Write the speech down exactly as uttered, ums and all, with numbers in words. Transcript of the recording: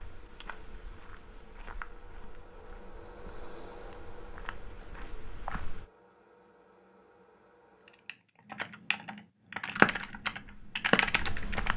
(no speech)